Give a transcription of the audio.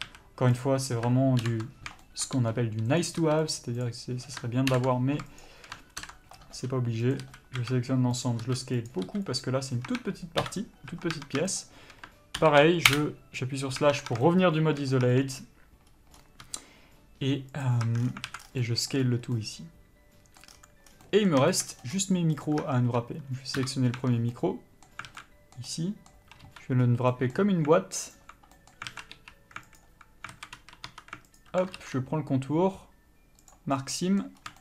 Encore une fois, c'est vraiment ce qu'on appelle du nice to have, c'est-à-dire que ça serait bien de l'avoir, mais c'est pas obligé. Je sélectionne l'ensemble, je le scale beaucoup, parce que là, c'est une toute petite partie, une toute petite pièce. Pareil, j'appuie sur slash pour revenir du mode isolate, et je scale le tout ici. Et il me reste juste mes micros à unwrapper. Je vais sélectionner le premier micro, ici. Je vais le unwrapper comme une boîte. Hop, je prends le contour, marque sim,